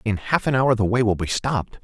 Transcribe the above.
In half an hour the way will be stopped.